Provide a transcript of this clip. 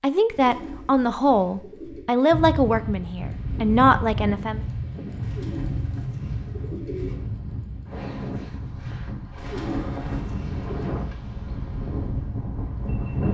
I think that, on the whole, I live like a workman here, and not like an effeminate.